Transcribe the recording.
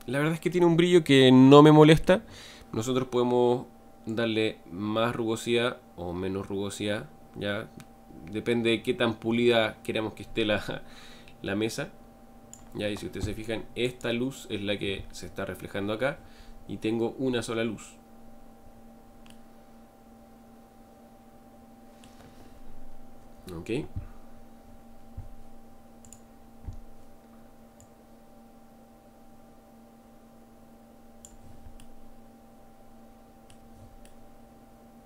La verdad es que tiene un brillo que no me molesta. Nosotros podemos darle más rugosidad o menos rugosidad, ya depende de qué tan pulida queramos que esté la mesa. Ya, y si ustedes se fijan, esta luz es la que se está reflejando acá y tengo una sola luz. Ok.